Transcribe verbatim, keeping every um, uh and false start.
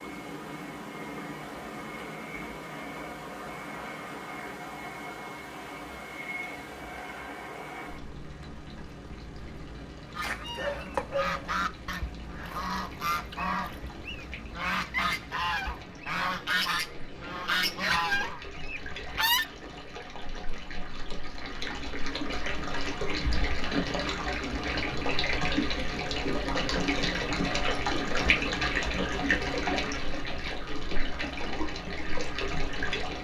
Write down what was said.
(no speech)